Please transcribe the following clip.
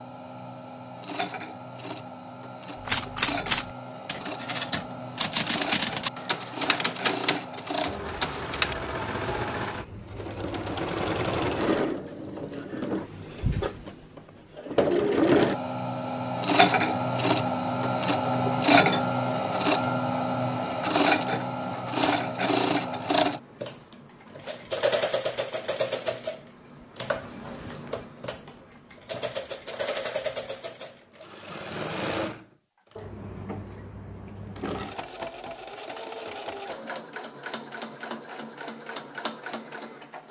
(no speech)